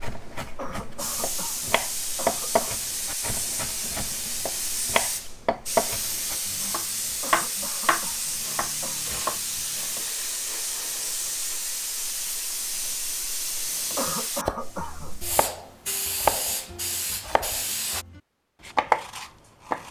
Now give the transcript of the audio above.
(no speech)